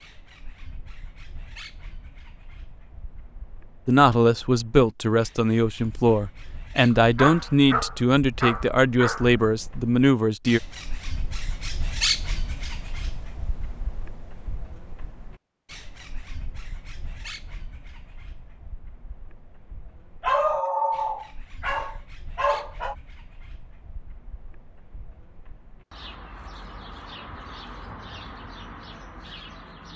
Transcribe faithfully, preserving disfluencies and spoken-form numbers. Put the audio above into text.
The Nautilus was built to rest on the ocean floor, and I don't need to undertake the arduous labors, the maneuvers dear.